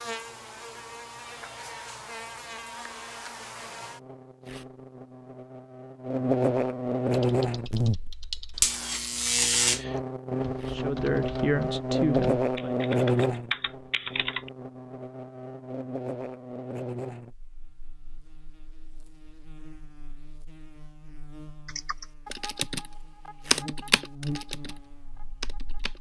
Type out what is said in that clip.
Show their adherence to them.